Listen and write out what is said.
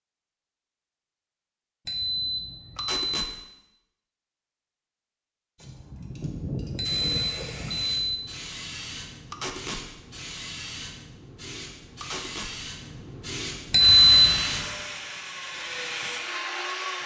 (no speech)